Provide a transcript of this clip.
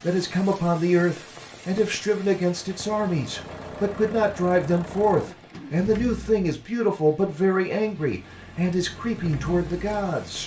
that has come upon the earth, and have striven against its armies, but could not drive them forth. And the new thing is beautiful but very angry, and is creeping toward the gods.